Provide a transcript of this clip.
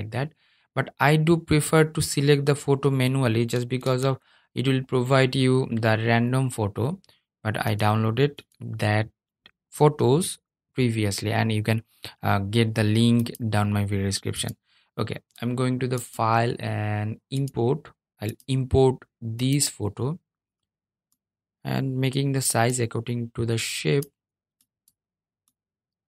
that. But I do prefer to select the photo manually, just because of it will provide you the random photo. But I downloaded that photos previously, and you can get the link down my video description. Okay, I'm going to the file and import. I'll import this photo and making the size according to the shape.